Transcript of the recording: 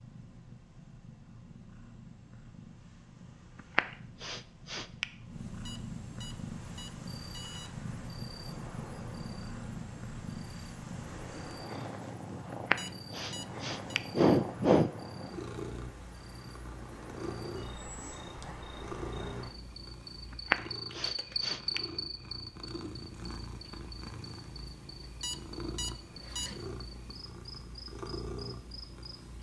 (no speech)